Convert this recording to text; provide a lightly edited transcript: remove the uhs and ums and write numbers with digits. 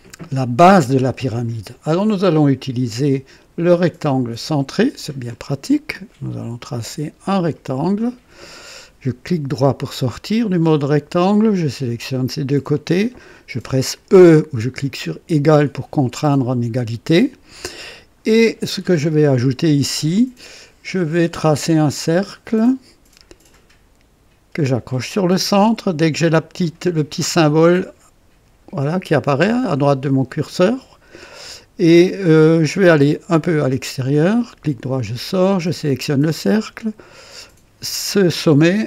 la base de la pyramide. Alors nous allons utiliser le rectangle centré, c'est bien pratique. Nous allons tracer un rectangle. Je clique droit pour sortir du mode rectangle, je sélectionne ces deux côtés, je presse E ou je clique sur égal pour contraindre en égalité. Et ce que je vais ajouter ici, je vais tracer un cercle que j'accroche sur le centre. Dès que j'ai le petit symbole voilà, qui apparaît à droite de mon curseur, et je vais aller un peu à l'extérieur, clic droit, je sors, je sélectionne le cercle, ce sommet